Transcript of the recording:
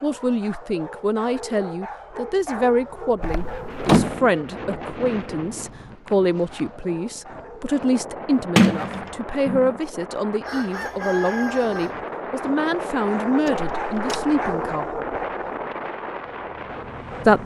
What will you think when I tell you that this very Quadling, this friend, acquaintance, call him what you please, but at least intimate enough to pay her a visit on the eve of a long journey, was the man found murdered in the sleeping car?